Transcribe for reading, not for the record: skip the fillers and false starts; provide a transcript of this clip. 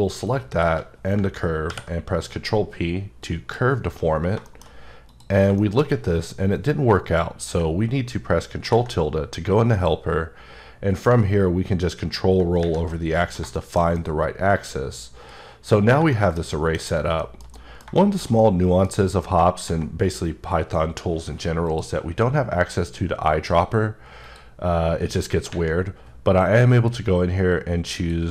We'll select that and the curve and press Control P to curve deform it. And we look at this and it didn't work out. So we need to press Control tilde to go into helper. And from here, we can just control roll over the axis to find the right axis. So now we have this array set up. One of the small nuances of hops and basically Python tools in general is that we don't have access to the eyedropper. It just gets weird. But I am able to go in here and choose